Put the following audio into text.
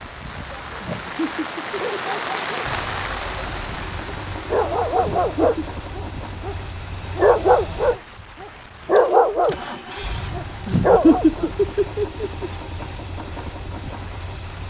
(no speech)